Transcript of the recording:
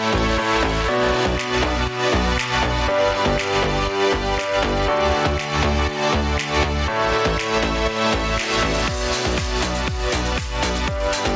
(no speech)